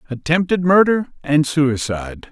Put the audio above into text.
attempted murder, and suicide.